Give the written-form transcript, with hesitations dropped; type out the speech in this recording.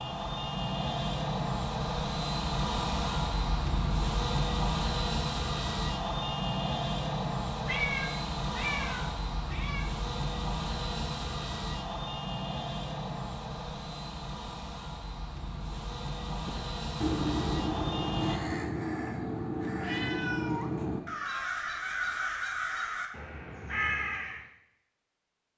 (no speech)